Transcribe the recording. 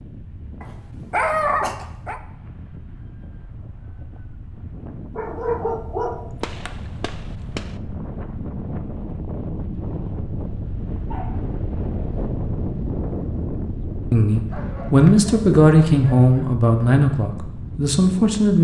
When Mr. Bugatti came home about 9 o'clock, this unfortunate